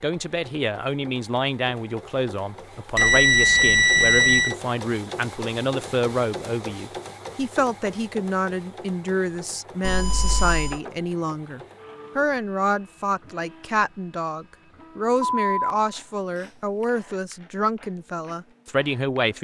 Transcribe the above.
Going to bed here only means lying down with your clothes on, upon a reindeer skin, wherever you can find room, and pulling another fur robe over you. He felt that he could not endure this man's society any longer. Her and Rod fought like cat and dog. Rose married Osh Fuller, a worthless, drunken fella, threading her way through